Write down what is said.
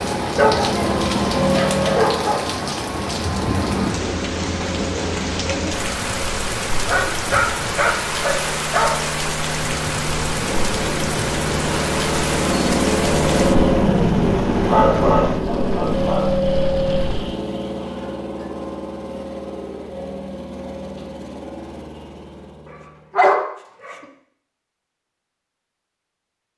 (no speech)